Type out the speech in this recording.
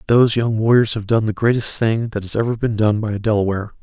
Those young warriors have done the greatest thing that has ever been done by a Delaware.